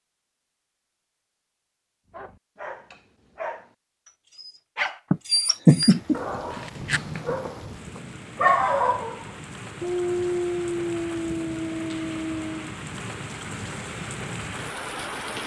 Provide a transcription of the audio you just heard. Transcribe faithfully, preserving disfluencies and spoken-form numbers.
(no speech)